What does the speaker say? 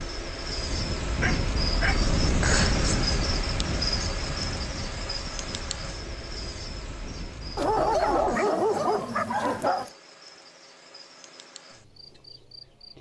(no speech)